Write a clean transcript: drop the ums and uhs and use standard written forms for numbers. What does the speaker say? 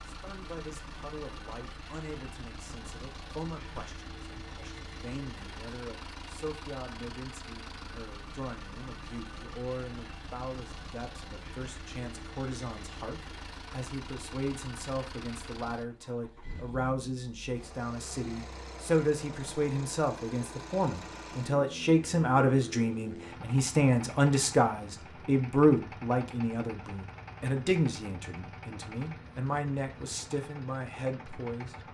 Stunned by this puddle of light, unable to make sense of it, Foma questioned vainly whether Sofia Novinsky, her drawing room of beauty, or in the foulest depths of a first-chance courtesan's heart, as he persuades himself against the latter till it arouses and shakes down a city, so does he persuade himself against the former, until it shakes him out of his dreaming, and he stands undisguised, a brute like any other brute. And a dignity entered into me, and my neck was stiffened, my head poised.